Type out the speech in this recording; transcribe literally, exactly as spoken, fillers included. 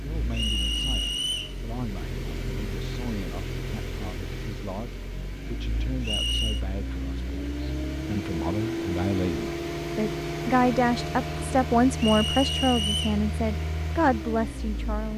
You're all mainly the same, but I made one and we were sorry enough to catch part of his life, which had turned out so bad for us boys, and for Mother and Aileen. The guy dashed up the step once more, pressed Charles's hand, and said, "God bless you, Charles."